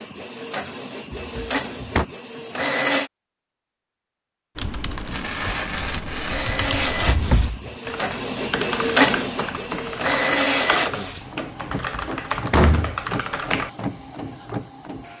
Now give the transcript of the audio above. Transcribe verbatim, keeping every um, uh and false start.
(no speech)